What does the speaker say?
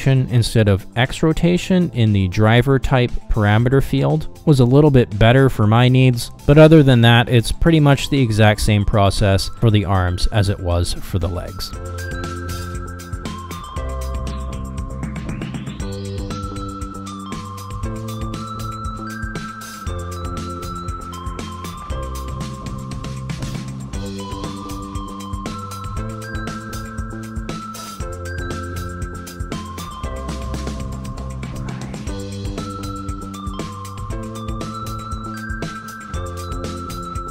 instead of X rotation in the driver type parameter field was a little bit better for my needs, but other than that, it's pretty much the exact same process for the arms as it was for the legs.